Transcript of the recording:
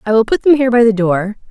I will put them here by the door,